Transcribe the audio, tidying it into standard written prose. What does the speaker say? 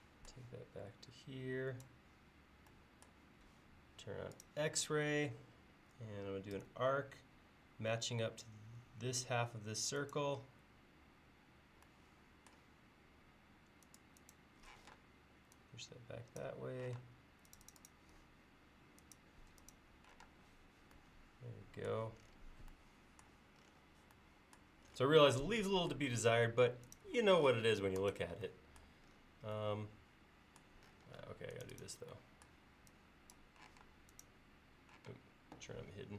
Take that back to here. Turn on X-ray, and I'm going to do an arc matching up to this half of this circle. Push that back that way. There we go. So I realize it leaves a little to be desired, but you know what it is when you look at it. Okay, I gotta do this though. Make sure I'm hidden.